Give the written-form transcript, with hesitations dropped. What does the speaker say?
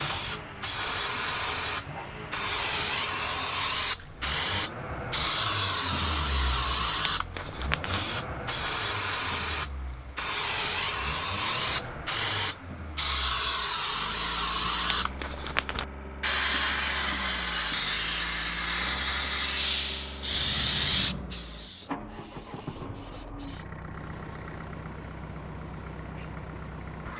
(no speech)